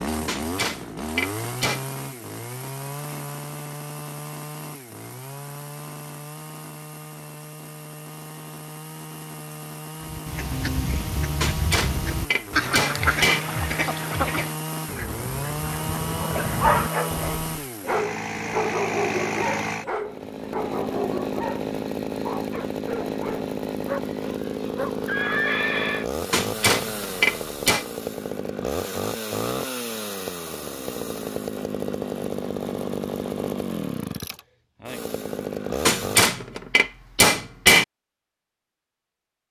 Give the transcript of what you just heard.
(no speech)